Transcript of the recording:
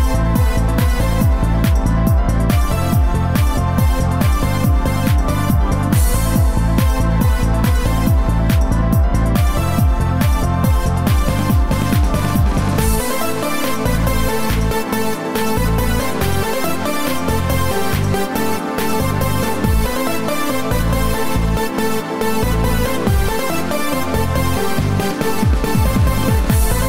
(no speech)